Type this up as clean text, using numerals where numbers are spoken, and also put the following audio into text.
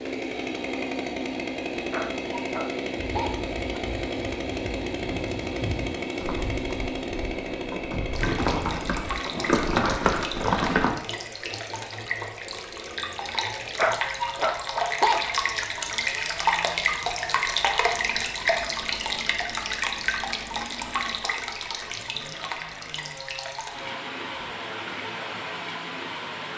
(no speech)